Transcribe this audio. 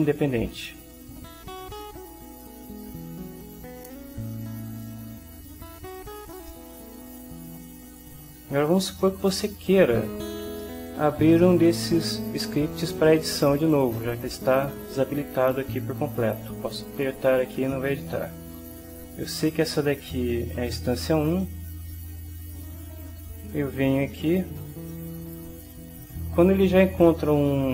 independente. Agora vamos supor que você queira abrir um desses scripts para edição de novo, já que ele está desabilitado aqui por completo. Posso apertar aqui e não vai editar. Eu sei que essa daqui é a instância 1. Eu venho aqui. Quando ele já encontra um